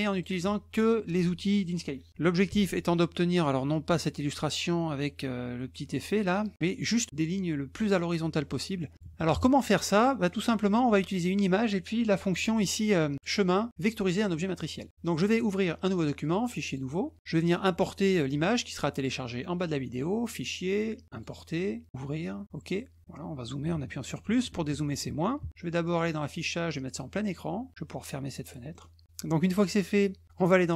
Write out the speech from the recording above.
en utilisant que les outils d'Inkscape. L'objectif étant d'obtenir, alors non pas cette illustration avec le petit effet là, mais juste des lignes le plus à l'horizontale possible. Alors comment faire ça? Tout simplement on va utiliser une image et puis la fonction ici chemin, vectoriser un objet matriciel. Donc je vais ouvrir un nouveau document, fichier nouveau, je vais venir importer l'image qui sera téléchargée en bas de la vidéo, fichier, importer, ouvrir, ok. Voilà, on va zoomer en appuyant sur plus, pour dézoomer c'est moins. Je vais d'abord aller dans affichage et mettre ça en plein écran, je vais pouvoir fermer cette fenêtre. Donc une fois que c'est fait, on va aller dans